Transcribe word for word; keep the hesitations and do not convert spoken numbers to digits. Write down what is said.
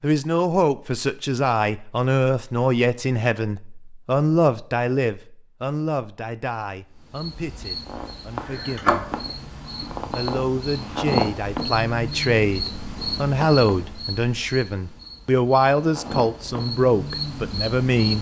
There is no hope for such as I On earth nor yet in heaven. Unloved I live, unloved I die, Unpitied, unforgiven. A loathed jade I ply my trade, Unhallowed and unshriven. We are wild as colts unbroke, but never mean.